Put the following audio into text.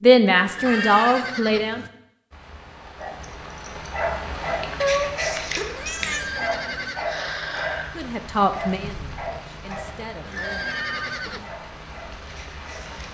Then master and dog lay down. Could have talked man language instead of home language.